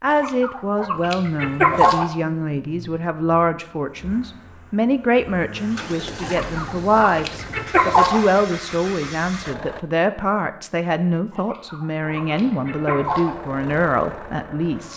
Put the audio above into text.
As it was well known that these young ladies would have large fortunes, many great merchants wished to get them for wives, but the two eldest always answered that for their parts they had no thoughts of marrying anyone below a duke or an earl at least.